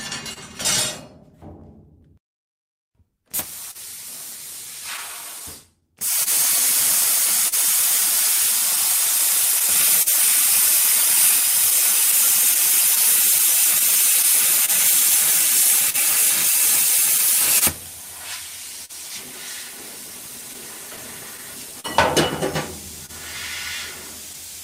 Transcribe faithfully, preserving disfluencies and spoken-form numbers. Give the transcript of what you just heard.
(no speech)